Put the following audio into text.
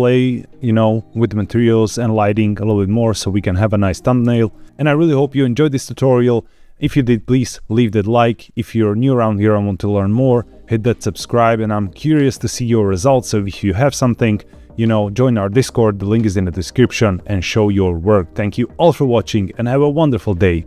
play, you know, with the materials and lighting a little bit more so we can have a nice thumbnail. And I really hope you enjoyed this tutorial. If you did, please leave that like. If you're new around here and want to learn more, hit that subscribe, and I'm curious to see your results. So if you have something, you know, join our Discord, the link is in the description, and show your work. Thank you all for watching and have a wonderful day.